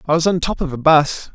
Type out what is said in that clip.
I was on top of a bus,